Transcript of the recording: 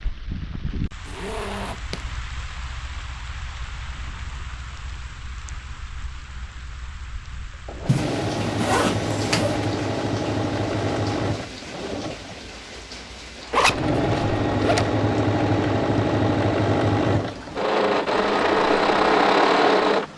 (no speech)